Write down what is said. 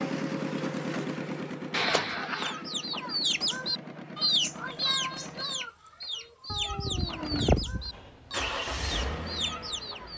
(no speech)